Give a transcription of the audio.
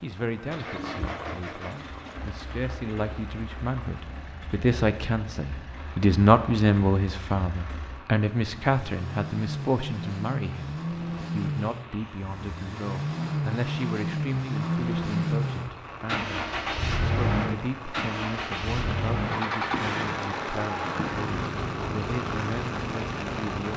He's very delicate, sir, I replied, and scarcely likely to reach manhood. But this I can say, he does not resemble his father, and if Miss Catherine had the misfortune to marry him, he would not be beyond her control, unless she were extremely and foolishly indulgent, and spoken with equal tenderness of one above Lady Clement's repulse, who, with his remembrance of the